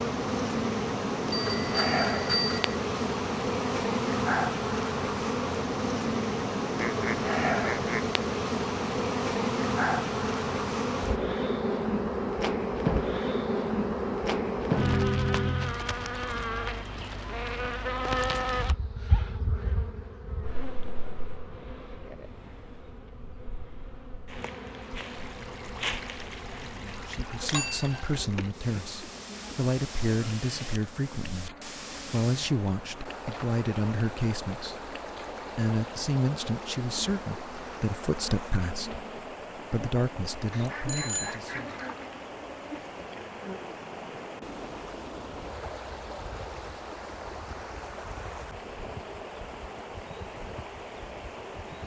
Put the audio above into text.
Perceived some person on the terrace. The light appeared and disappeared frequently, while as she watched, it glided under her casements, and at the same instant she was certain that a footstep passed, but the darkness did not permit her to discern.